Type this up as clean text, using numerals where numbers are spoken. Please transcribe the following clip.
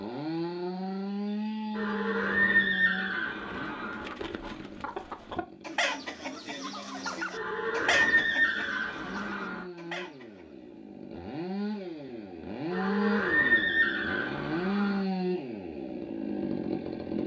(no speech)